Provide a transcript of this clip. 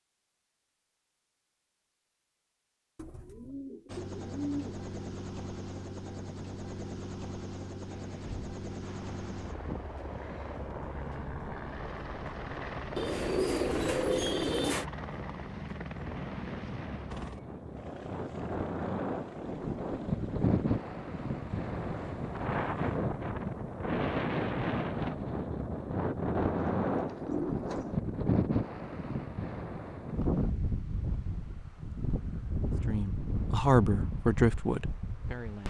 Harbor for driftwood. Fairyland.